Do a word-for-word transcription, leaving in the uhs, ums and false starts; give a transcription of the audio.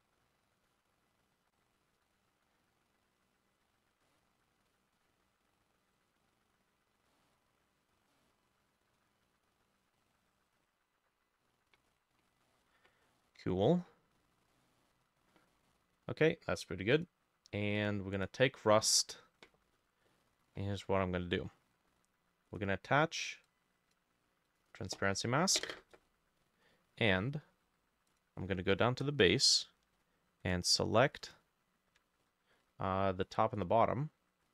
Cool. Okay, that's pretty good. And we're going to take rust. And here's what I'm going to do. We're going to attach transparency mask. And I'm going to go down to the base and select uh, the top and the bottom.